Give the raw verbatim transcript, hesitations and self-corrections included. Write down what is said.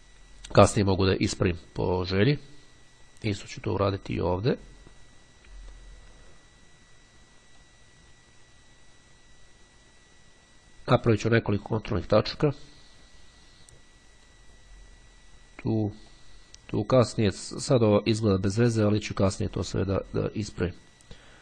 Kasnije mogu da ispravim po želji. Isto ću to uraditi i ovdje. Napravit ću nekoliko kontrolnih tačaka. Tu, tu kasnije, sad ovo izgleda bez veze, ali ću kasnije to sve da, da ispravim.